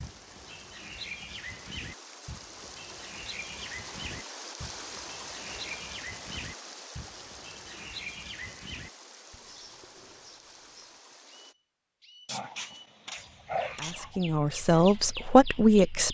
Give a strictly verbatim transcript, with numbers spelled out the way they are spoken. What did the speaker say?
Asking ourselves what we expect